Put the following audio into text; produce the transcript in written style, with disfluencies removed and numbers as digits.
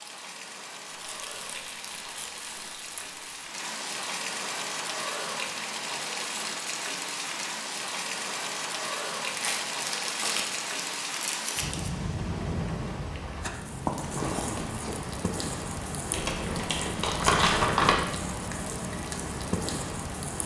(no speech)